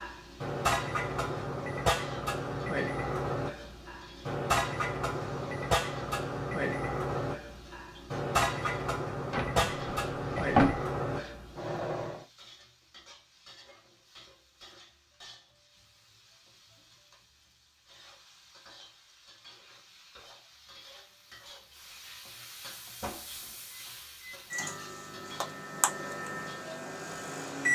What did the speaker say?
(no speech)